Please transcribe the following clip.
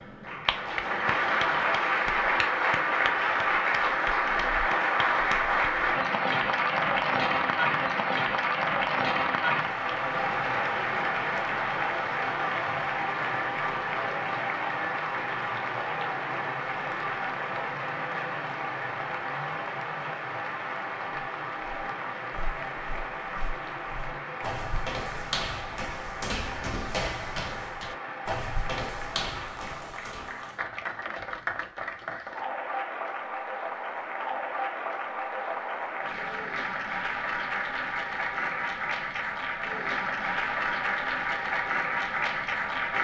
(no speech)